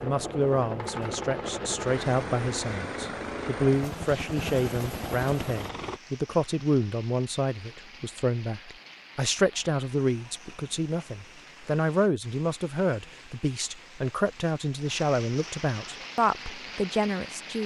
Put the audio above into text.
The muscular arms lay stretched straight out by his sides. The blue, freshly shaven, round head, with the clotted wound on one side of it, was thrown back. I stretched out of the reeds, but could see nothing. Then I rose, and he must have heard the beast, and crept out into the shallow and looked about. Up, the generous Jew.